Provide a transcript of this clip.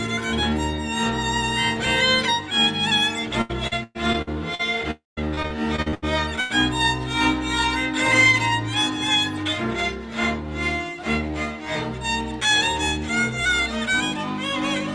(no speech)